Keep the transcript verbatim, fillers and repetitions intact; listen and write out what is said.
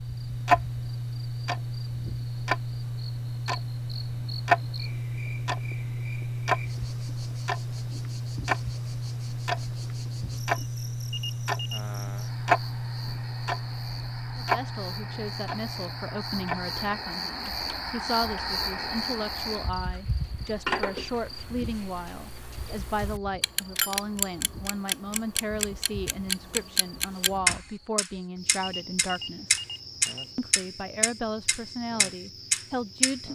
Who chose that missile for opening her attack on him. He saw this with his intellectual eye, just for a short, fleeting while, as by the light of a falling lamp one might momentarily see an inscription on a wall before being enshrouded in darkness. By Arabella's personality, held Jude to